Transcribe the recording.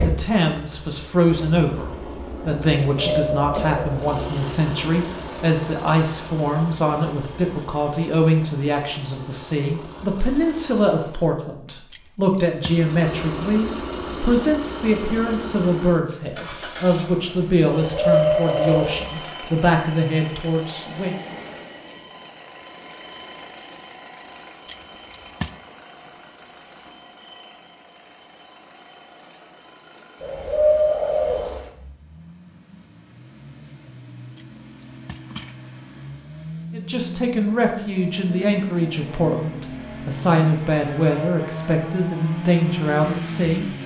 The Thames was frozen over, a thing which does not happen once in a century, as the ice forms on it with difficulty owing to the actions of the sea. The peninsula of Portland, looked at geometrically, presents the appearance of a bird's head, of which the bill is turned toward the ocean, the back of the head towards wind. It had just taken refuge in the anchorage of Portland, a sign of bad weather expected and danger out at sea.